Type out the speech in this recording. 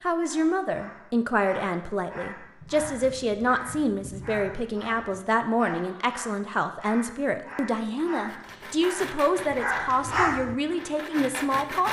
"How is your mother?" inquired Anne politely, just as if she had not seen Mrs. Barry picking apples that morning in excellent health and spirits. "Oh, Diana, do you suppose that it's possible you're really taking the smallpox?"